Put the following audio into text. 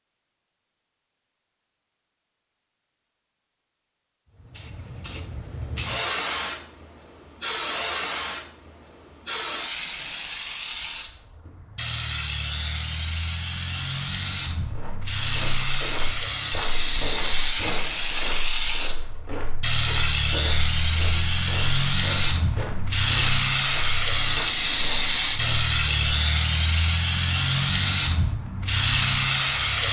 (no speech)